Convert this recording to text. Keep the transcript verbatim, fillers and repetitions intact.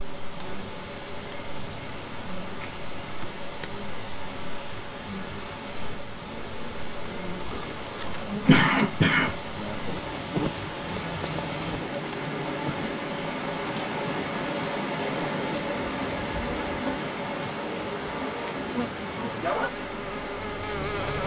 (no speech)